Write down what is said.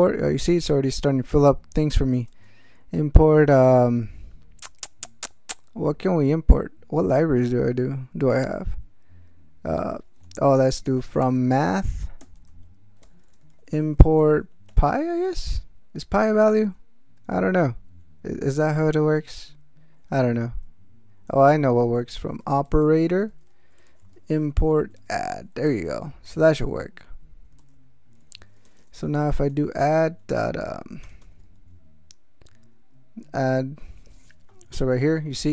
You see, it's already starting to fill up things for me. Import. What can we import? What libraries do I have? Oh, let's do from math. Import pi, I guess. Is pi a value? I don't know. Is that how it works? I don't know. Oh, I know what works. From operator. Import add. There you go. So that should work. So now if I do add that add, so right here you see